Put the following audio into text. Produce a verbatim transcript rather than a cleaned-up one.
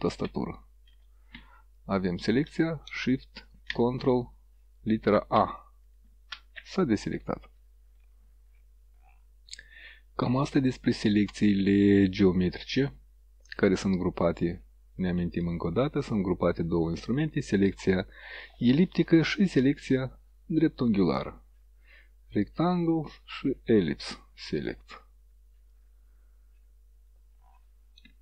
tastatură. Avem selecția, Shift, Control, litera A. S-a deselectat. Cam asta e despre selecțiile geometrice, care sunt grupate, ne amintim încă o dată, sunt grupate două instrumente, selecția eliptică și selecția dreptunghiulară. Rectangle și Ellipse Select.